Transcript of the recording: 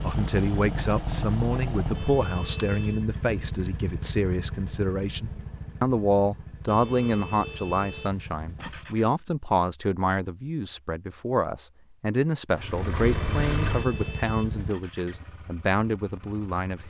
Not until he wakes up some morning with the poorhouse staring him in the face does he give it serious consideration. On the wall, dawdling in the hot July sunshine, we often pause to admire the views spread before us, and in especial the great plain covered with towns and villages and bounded with a blue line of